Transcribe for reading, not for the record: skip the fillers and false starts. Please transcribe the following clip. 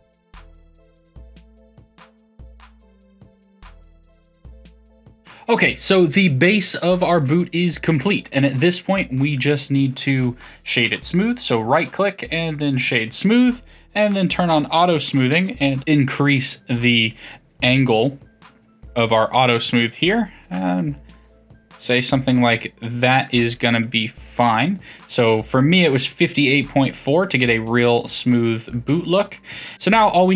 Okay, so the base of our boot is complete, and at this point we just need to shade it smooth. So right click and then shade smooth, and then turn on auto smoothing and increase the angle of our auto smooth here. Say something like that is gonna be fine. So for me, it was 58.4 to get a real smooth boot look. So now all we